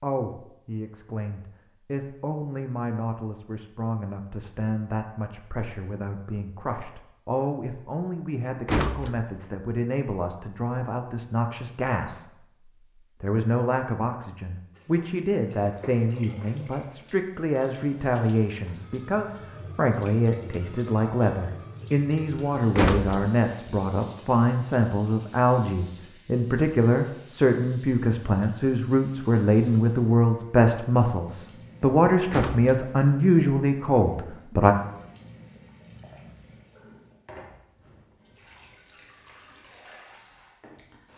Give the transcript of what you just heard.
"Oh!" he exclaimed, "if only my Nautilus were strong enough to stand that much pressure without being crushed! Oh, if only we had the chemical methods that would enable us to drive out this noxious gas!" There was no lack of oxygen, which he did that same evening, but strictly as retaliation, because, frankly, it tasted like leather. In these waterways our nets brought up fine samples of algae, in particular certain fucus plants whose roots were laden with the world's best mussels. The water struck me as unusually cold, but